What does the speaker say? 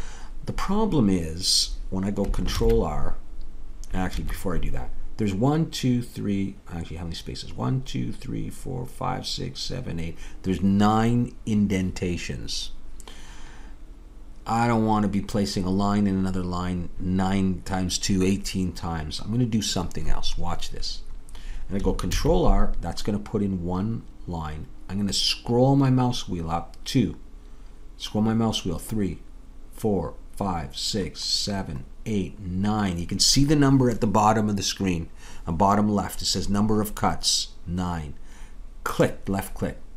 The problem is when I go Control R, actually before I do that, there's 1, 2, 3, actually how many spaces? 1, 2, 3, 4, 5, 6, 7, 8. There's 9 indentations. I don't want to be placing a line in another line 9 times 2, 18 times. I'm going to do something else. Watch this. And I go Control R, that's going to put in 1 line. I'm going to scroll my mouse wheel up 2. Scroll my mouse wheel 3, 4, 5, 6, 7, 8, 9. You can see the number at the bottom of the screen. On bottom left, it says number of cuts, 9. Click, left click.